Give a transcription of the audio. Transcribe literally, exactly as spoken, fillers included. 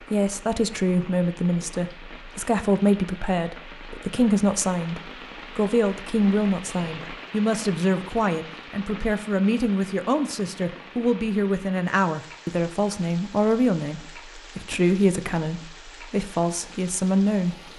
Yes, that is true, murmured the minister. The scaffold may be prepared, but the king has not signed. Gourville, the king will not sign. You must observe quiet, and prepare for a meeting with your own sister, who will be here within an hour. Either a false name or a real name. If true, he is a canon. If false, he is some unknown.